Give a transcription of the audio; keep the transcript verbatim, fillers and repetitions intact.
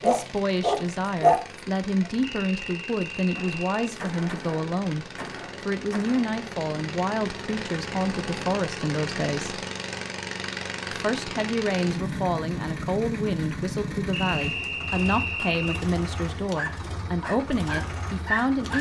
This boyish desire led him deeper into the wood than it was wise for him to go alone, for it was near nightfall and wild creatures haunted the forest in those days. First heavy rains were falling and a cold wind whistled through the valley. A knock came at the minister's door, and opening it, he found an